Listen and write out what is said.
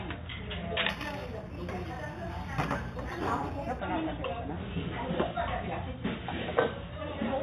(no speech)